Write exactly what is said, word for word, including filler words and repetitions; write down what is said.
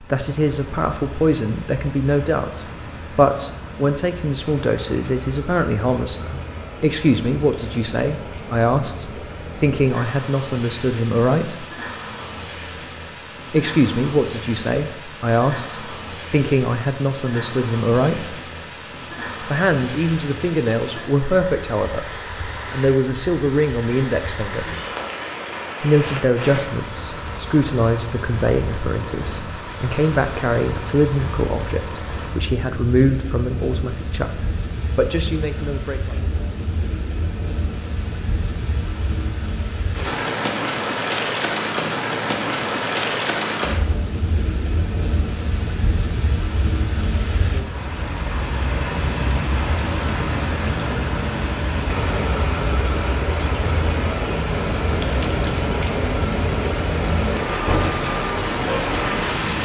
That it is a powerful poison there can be no doubt, but when taken in small doses it is apparently harmless. "Excuse me, what did you say?" I asked, thinking I had not understood him aright. "Excuse me, what did you say?" I asked, thinking I had not understood him aright. The hands, even to the fingernails, were perfect, however, and there was a silver ring on the index finger. He noted their adjustments, scrutinised the conveying apparatus, and came back carrying a cylindrical object which he had removed from an automatic chuck. "But just you make another break on it."